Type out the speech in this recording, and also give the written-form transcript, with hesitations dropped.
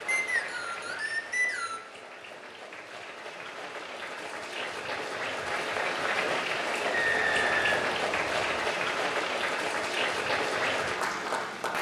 (no speech)